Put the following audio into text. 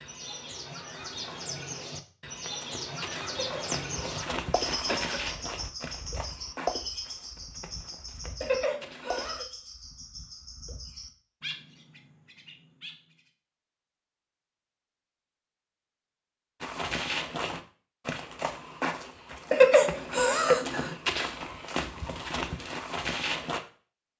(no speech)